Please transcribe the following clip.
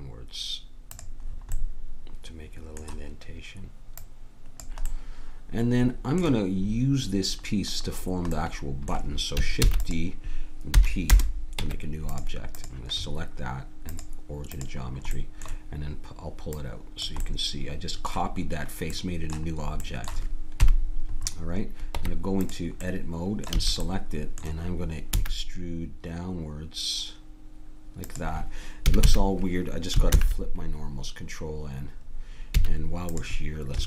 downwards to make a little indentation. And then I'm going to use this piece to form the actual button. So Shift D and P to make a new object. I'm going to select that and origin of geometry, and then I'll pull it out so you can see I just copied that face, made it a new object. Alright, I'm going to go into edit mode and select it, and I'm going to extrude downwards like that. It looks all weird. I just got to flip my normals, Control N. And while we're here, let's